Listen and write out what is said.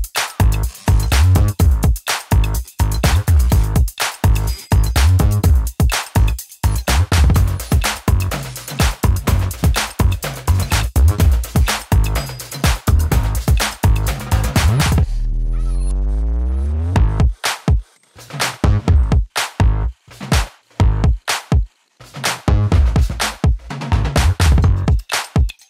(no speech)